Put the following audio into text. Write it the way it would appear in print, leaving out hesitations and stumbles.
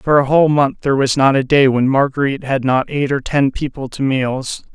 For a whole month there was not a day when Marguerite had not 8 or 10 people to meals.